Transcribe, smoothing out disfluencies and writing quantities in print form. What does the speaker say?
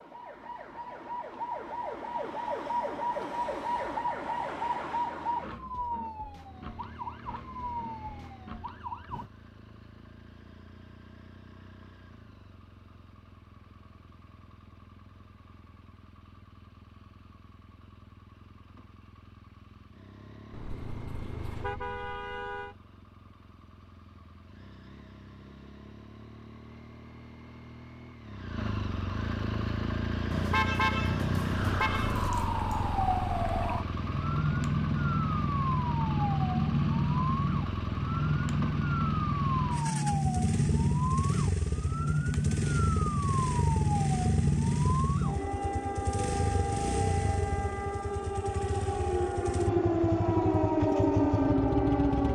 (no speech)